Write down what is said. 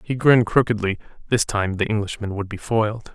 He grinned crookedly. This time the Englishman would be foiled.